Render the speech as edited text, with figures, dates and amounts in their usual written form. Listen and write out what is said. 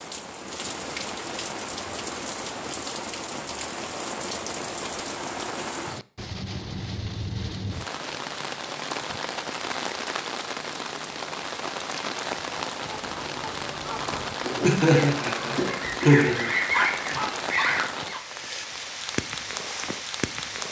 (no speech)